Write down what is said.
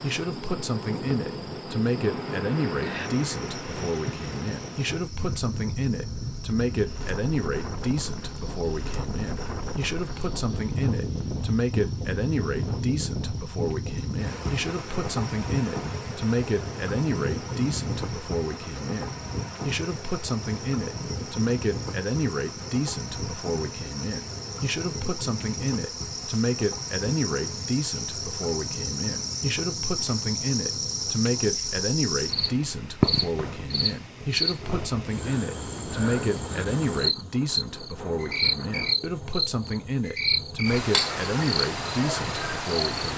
He should have put something in it, to make it, at any rate, decent before we came in. He should have put something in it, to make it, at any rate, decent before we came in. He should have put something in it, to make it, at any rate, decent before we came in. He should have put something in it, to make it, at any rate, decent before we came in. He should have put something in it, to make it, at any rate, decent before we came in. He should have put something in it, to make it, at any rate, decent before we came in. He should have put something in it, to make it, at any rate, decent before we came in. He should have put something in it, to make it, at any rate, decent before we came in. He should have put something in it, to make it, at any rate, decent before we came in.